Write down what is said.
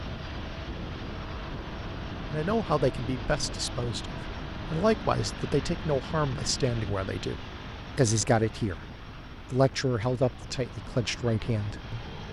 and I know how they can be best disposed of, and likewise that they take no harm by standing where they do. Because he's got it here. The lecturer held up the tightly clenched right hand.